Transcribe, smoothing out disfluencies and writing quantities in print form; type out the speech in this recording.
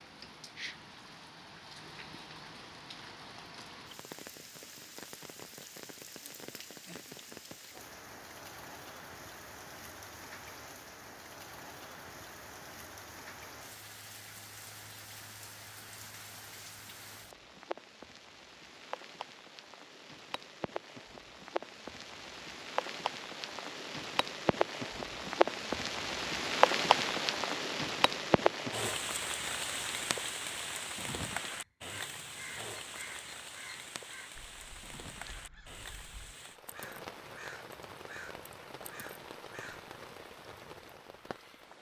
(no speech)